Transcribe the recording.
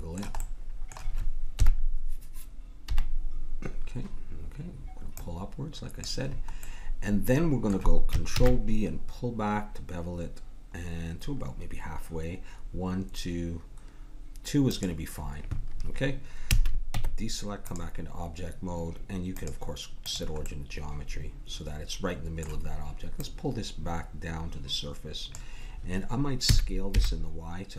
Brilliant. Okay, we're going to pull upwards, like I said. And then we're going to go Control B and pull back to bevel it and to about maybe halfway. 1, 2, 2 is going to be fine. Okay. Deselect, come back into object mode, and you can of course set origin to geometry so that it's right in the middle of that object. Let's pull this back down to the surface, and I might scale this in the Y to